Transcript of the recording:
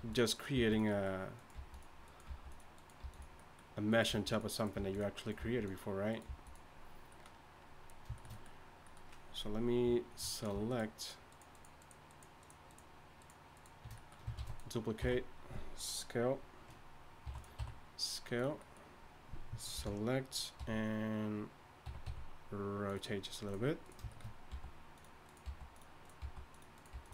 just creating a mesh on top of something that you actually created before, right? So let me select, duplicate, scale, select, and rotate just a little bit.